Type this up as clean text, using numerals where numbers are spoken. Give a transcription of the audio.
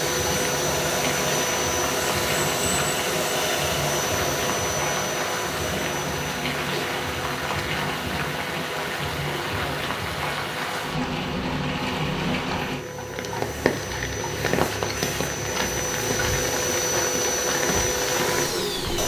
(no speech)